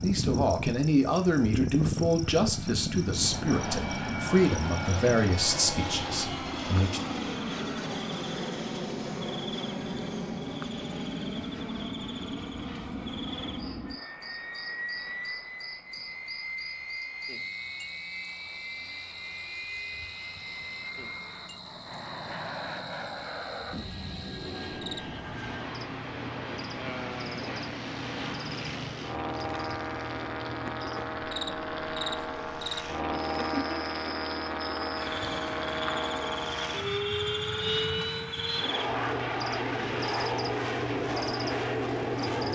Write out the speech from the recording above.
Least of all can any other meter do full justice to the spirit and freedom of the various species, in which